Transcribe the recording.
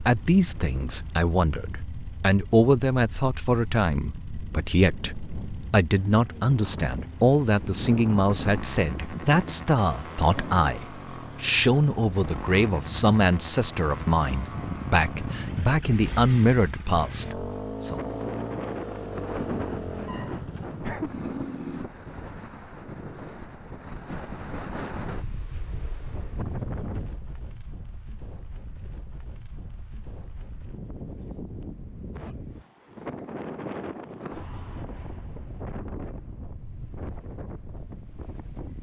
At these things I wondered, and over them I thought for a time, but yet I did not understand all that the Singing Mouse had said. That star, thought I, shone over the grave of some ancestor of mine, back in the unmirrored past.